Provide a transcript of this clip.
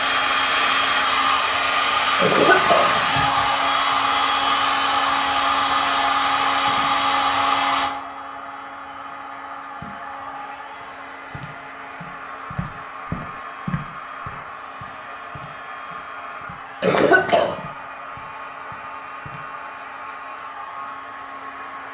(no speech)